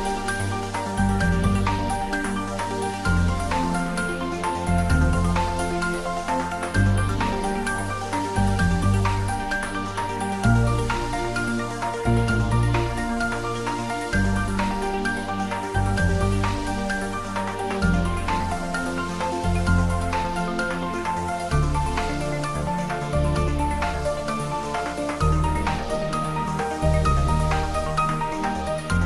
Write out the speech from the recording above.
(no speech)